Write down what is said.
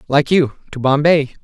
like you, to Bombay.